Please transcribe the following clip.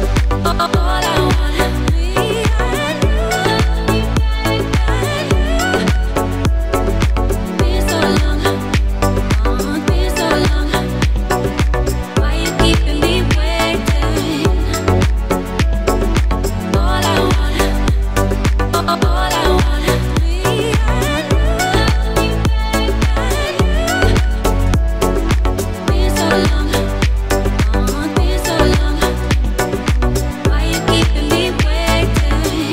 (no speech)